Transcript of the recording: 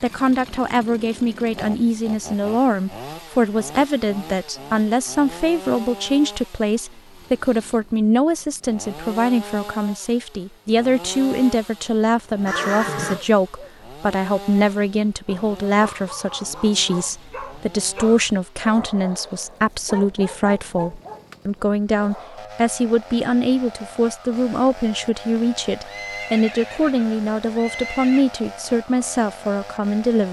Their conduct, however, gave me great uneasiness and alarm, for it was evident that, unless some favorable change took place, they could afford me no assistance in providing for our common safety. The other two endeavored to laugh the matter off as a joke, but I hope never again to behold laughter of such a species. The distortion of countenance was absolutely frightful. And going down, as he would be unable to force the room open should he reach it, and it accordingly now devolved upon me to exert myself for our common deliverance.